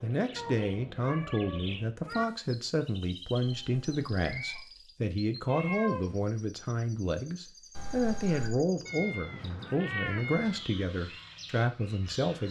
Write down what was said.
The next day Tom told me that the fox had suddenly plunged into the grass, that he had caught hold of one of its hind legs, and that they had rolled over and over in the grass together, Trapper himself